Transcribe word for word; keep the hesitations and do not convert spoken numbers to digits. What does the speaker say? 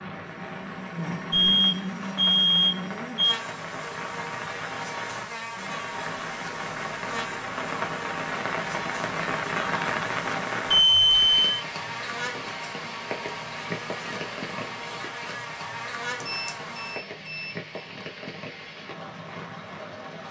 (no speech)